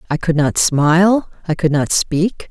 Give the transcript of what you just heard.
I could not smile. I could not speak.